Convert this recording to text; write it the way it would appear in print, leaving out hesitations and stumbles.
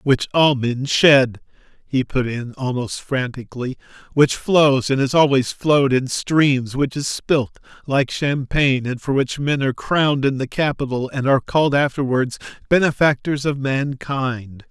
which all men shed," he put in almost frantically, "which flows and has always flowed in streams, which is spilt like champagne, and for which men are crowned in the Capitol and are called afterwards benefactors of mankind.